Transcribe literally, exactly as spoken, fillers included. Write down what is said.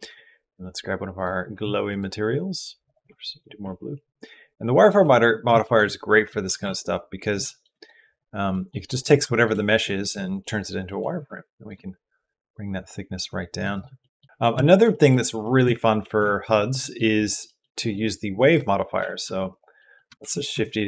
And let's grab one of our glowy materials. Do more blue. And the wireframe mod modifier is great for this kind of stuff because um, it just takes whatever the mesh is and turns it into a wireframe. And we can bring that thickness right down. Um, another thing that's really fun for H U Ds is to use the wave modifier. So let's just shift